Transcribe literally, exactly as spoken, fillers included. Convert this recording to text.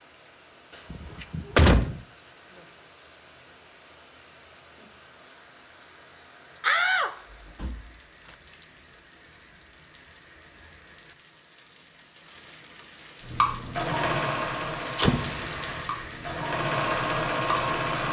(no speech)